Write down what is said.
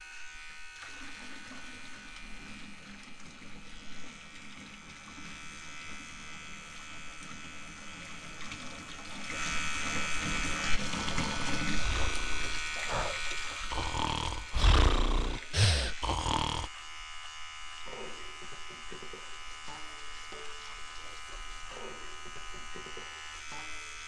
(no speech)